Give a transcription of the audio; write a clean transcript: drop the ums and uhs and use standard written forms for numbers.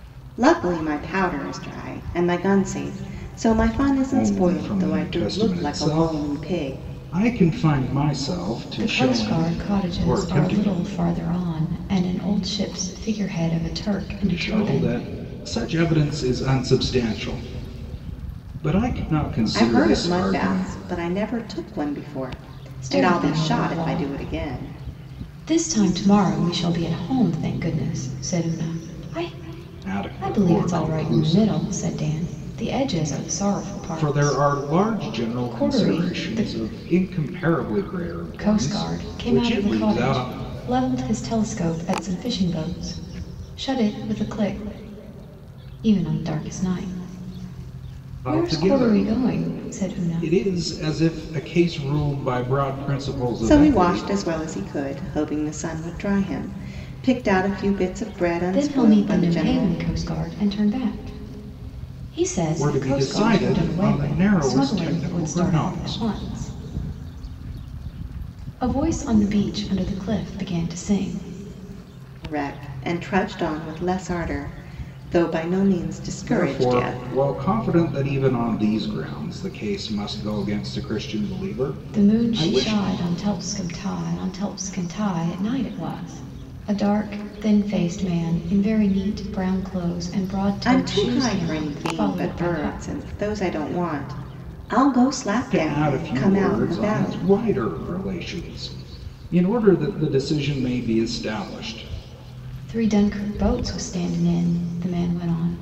Luckily my powder is dry, and my gun safe, so my fun isn't spoiled, though I do look like a lonely pig. I confined myself to showing the Coast Guard cottages are a little farther on, and an old ship's figurehead of a Turk and a turban. That such evidence is unsubstantial. But I could not consider I've heard of mud baths, but I never took one before, and I'll be shot if I do it again. This time tomorrow we shall be at home, thank goodness, said Una. I believe it's all right in the middle, said Dan. The edges are the sorrowful parts. For there are large general considerations of incomparably greater importance. Coast Guard came out of the cottage, leveled his telescope at some fishing boats, shut it with a click, even on the darkest night. Where's Cordery going? Said Una. It is as if a case ruled by broad principles of So he washed as well as he could, hoping the sun would dry him, picked out a few bits of bread unspoiled by the general. Then he'll meet the New Haven Coast Guard and turn back. He says the Coast Guard would have away with smuggling would start off at once. A voice on the beach under the cliff began to sing. Wreck, and trudged on with less ardor, though by no means discouraged yet. While confident that even on these grounds the case must go against a Christian believer, the moon she shied on Telpscombe Tye at night it was. A dark, thin-faced man in very neat brown clothes and broad-toed shoes. I'm too high for anything but birds, and those I don't want. I'll go slap down and come out in the valley. Wider relations, in order that the decision may be established. 3 Dunkirk boats was standing in, the man went on.